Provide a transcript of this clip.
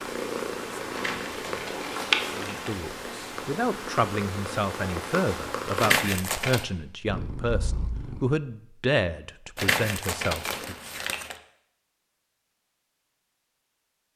Without troubling himself any further about the impertinent young person who had dared to present herself